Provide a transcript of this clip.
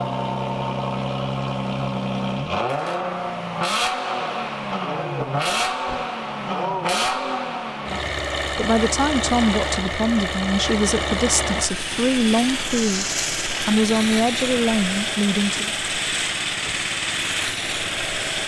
But by the time Tom got to the pond again, she was at the distance of 3 long fields and was on the edge of a lane leading to